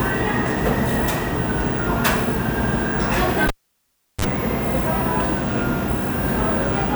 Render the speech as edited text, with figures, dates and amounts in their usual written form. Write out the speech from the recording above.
(no speech)